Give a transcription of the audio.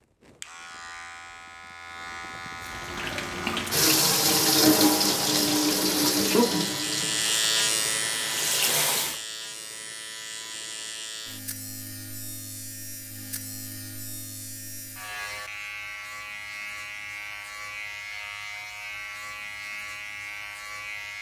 (no speech)